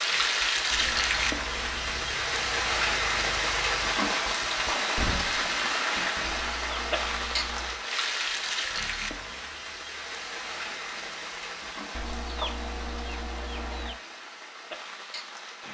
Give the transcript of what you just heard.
(no speech)